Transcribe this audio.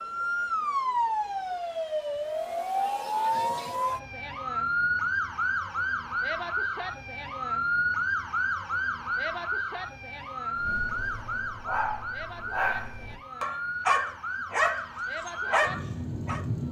(no speech)